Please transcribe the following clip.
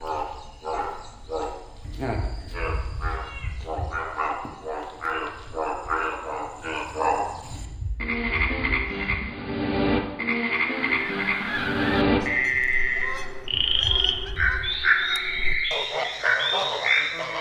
(no speech)